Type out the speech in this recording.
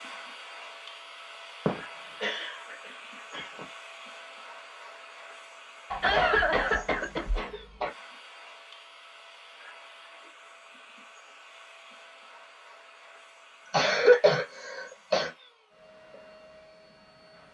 (no speech)